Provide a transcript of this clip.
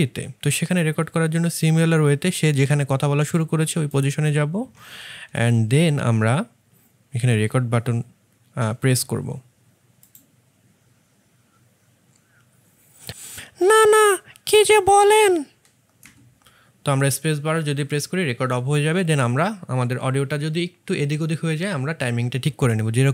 এতে। তো সেখানে রেকর্ড করার জন্য সিমিলার ওয়েতে সে যেখানে কথা বলা শুরু করেছে ওই পজিশনে যাব অ্যান্ড দেন আমরা এখানে রেকর্ড বাটন প্রেস করব। না না কি যে বলেন। তো আমরা স্পেস বার যদি প্রেস করি রেকর্ড অফ হয়ে যাবে। দেন আমরা আমাদের অডিওটা যদি একটু এদিক ওদিক হয়ে যায় আমরা টাইমিংটা ঠিক করে নেব।